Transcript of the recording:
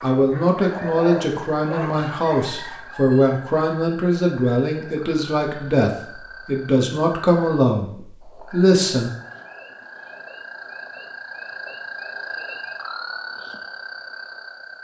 I will not acknowledge a crime in my house, for when crime enters the dwelling, it is like death. It does not come alone. Listen.